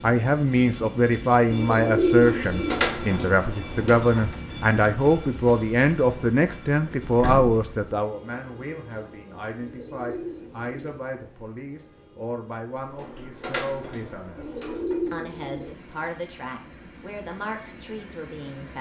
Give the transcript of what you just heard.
I have means of verifying my assertion, interrupted the governor, and I hope before the end of the next 24 hours that our man will have been identified either by the police or by one of his fellow prisoners. On ahead, part of the track, where the marked trees were being